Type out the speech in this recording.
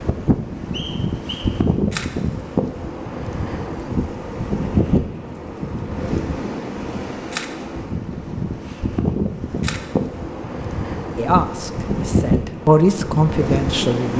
He asked, he said. Boris confidentially